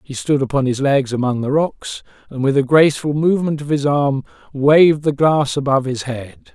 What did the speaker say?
He stood upon his legs among the rocks, and with a graceful movement of his arm waved the glass above his head.